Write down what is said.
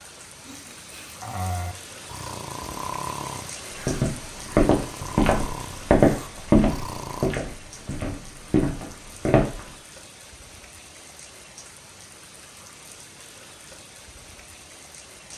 (no speech)